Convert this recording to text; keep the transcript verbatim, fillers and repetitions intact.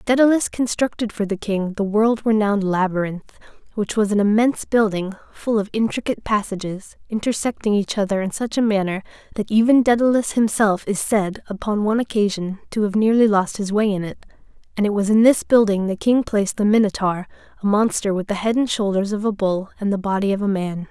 Daedalus constructed for the king the world-renowned labyrinth, which was an immense building full of intricate passages, intersecting each other in such a manner that even Daedalus himself is said, upon one occasion, to have nearly lost his way in it. And it was in this building the king placed the Minotaur, a monster with the head and shoulders of a bull and the body of a man.